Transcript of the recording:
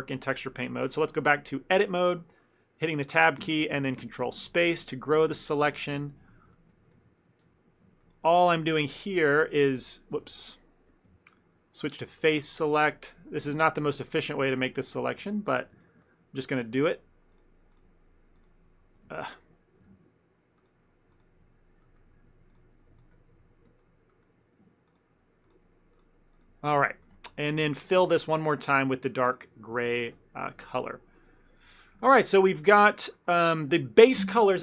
in texture paint mode. So let's go back to edit mode, hitting the tab key and then control space to grow the selection. All I'm doing here is, switch to face select. This is not the most efficient way to make this selection, but I'm just going to do it. All right, and then fill this one more time with the dark gray color. All right, so we've got the base colors